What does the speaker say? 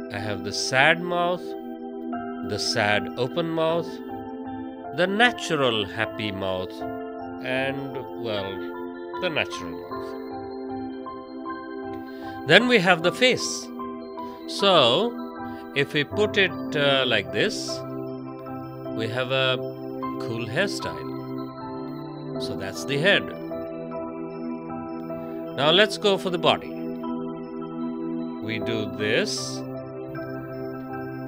I have the sad mouth, the sad open mouth, the natural happy mouth, and, well, the natural mouth. Then we have the face. So, if we put it like this, we have a cool hairstyle. So that's the head. Now let's go for the body. We do this.